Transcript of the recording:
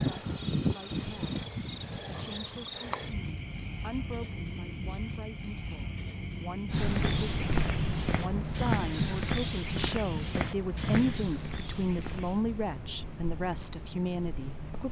unbroken by one bright interval, one friendly visit, one sign or token to show that there was any link between this lonely wretch and the rest of humanity.